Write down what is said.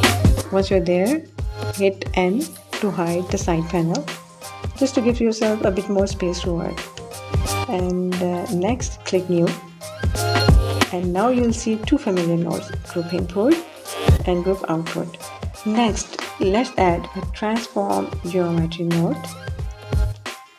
Once you're there, hit N to hide the side panel, just to give yourself a bit more space to work. And next, click New. And now you'll see two familiar nodes, group input and group output. Next, let's add a transform geometry node.